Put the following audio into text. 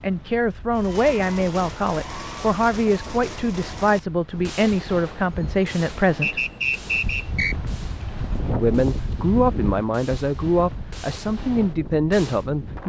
and care thrown away, I may well call it, for Harvey is quite too despisable to be any sort of compensation at present. Women grew up in my mind as I grew up as something independent of and